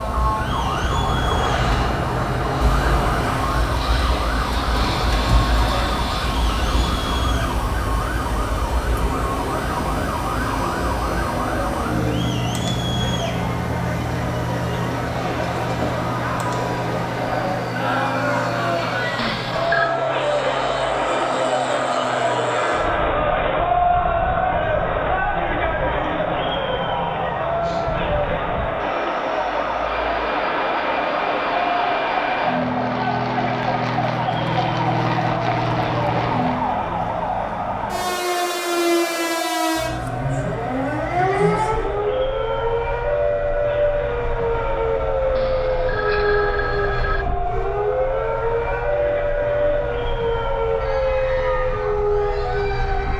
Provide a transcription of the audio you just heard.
(no speech)